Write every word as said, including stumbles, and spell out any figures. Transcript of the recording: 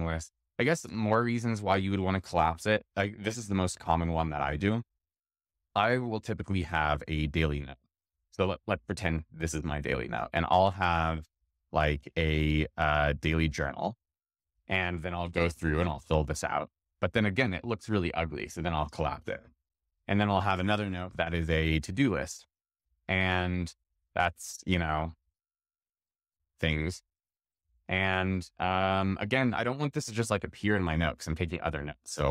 list. I guess more reasons why you would want to collapse it. Like, this is the most common one that I do. I will typically have a daily note. So let, let's pretend this is my daily note, and I'll have like a uh, daily journal, and then I'll go through and I'll fill this out. But then again, it looks really ugly. So then I'll collapse it. And then I'll have another note that is a to-do list. And that's, you know, things. And um, again, I don't want this to just like appear in my notes. I'm taking other notes. So